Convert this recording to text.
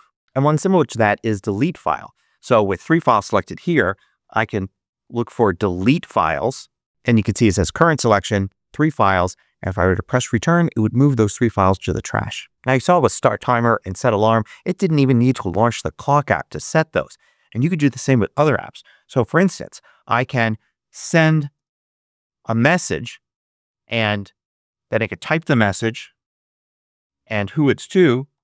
And one similar to that is delete file. So with 3 files selected here, I can look for delete files, and you can see it says current selection, 3 files. And if I were to press return, it would move those 3 files to the trash. Now you saw with start timer and set alarm, it didn't even need to launch the clock app to set those. And you could do the same with other apps. So for instance, I can send a message, and then I could type the message and who it's to,